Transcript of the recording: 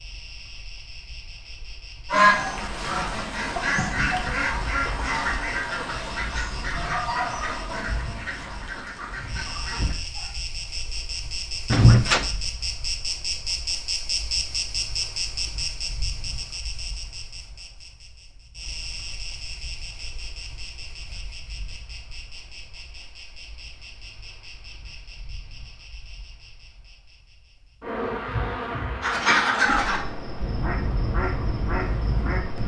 (no speech)